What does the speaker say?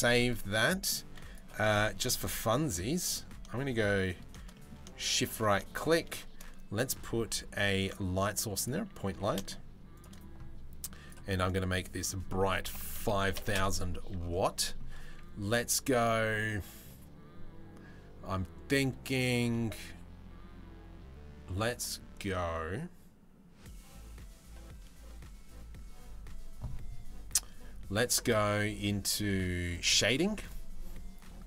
save that just for funsies. I'm going to go shift right click. Let's put a light source in there, point light. And I'm going to make this bright 5000 watt. Let's go. I'm thinking. Let's go. Let's go into shading.